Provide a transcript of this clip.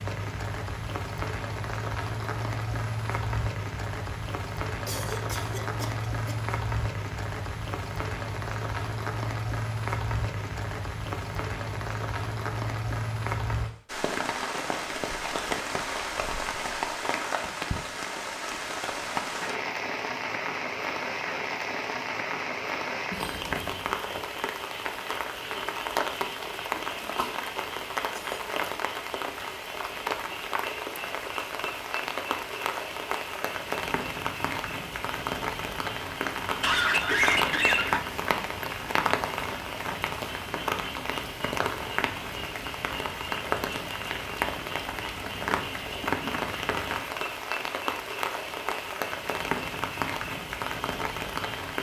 (no speech)